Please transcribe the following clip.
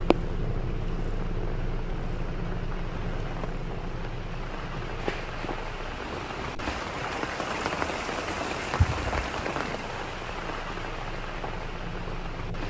(no speech)